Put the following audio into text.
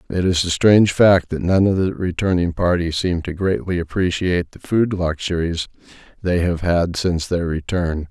It is a strange fact that none of the returning party seem to greatly appreciate the food luxuries they have had since their return.